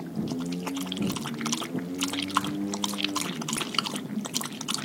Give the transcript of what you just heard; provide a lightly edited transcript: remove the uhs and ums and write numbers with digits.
(no speech)